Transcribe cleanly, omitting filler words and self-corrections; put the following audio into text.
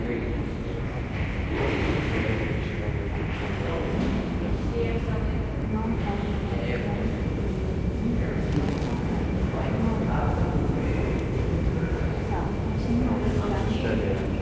(no speech)